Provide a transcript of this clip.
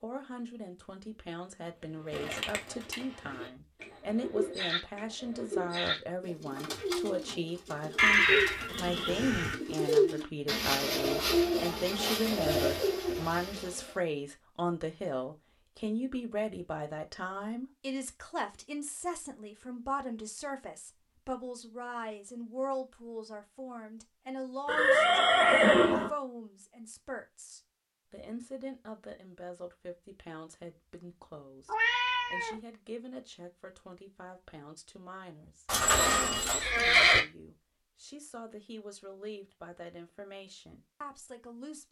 420 pounds had been raised up to tea time, and it was the impassioned desire of everyone to achieve 500. My game, Anna repeated idly, and then she remembered Marnius's phrase on the hill, "Can you be ready by that time?" It is cleft incessantly from bottom to surface. Bubbles rise and whirlpools are formed, and a long stream foams and spurts. The incident of the embezzled 50 pounds had been closed, and she had given a check for 25 pounds to Miners. She saw that he was relieved by that information. Perhaps like a loose